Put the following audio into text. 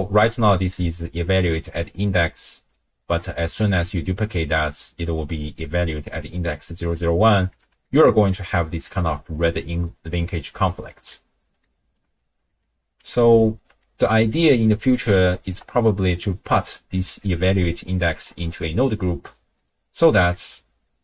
Right now, this is evaluated at index, but as soon as you duplicate that, it will be evaluated at index 001. You're going to have this kind of red linkage conflicts. So the idea in the future is probably to put this evaluate index into a node group so that